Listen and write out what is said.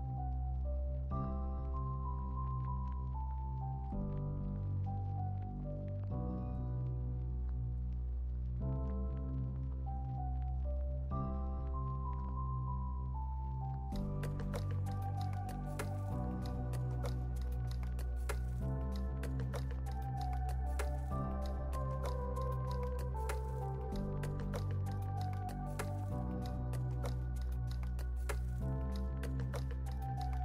(no speech)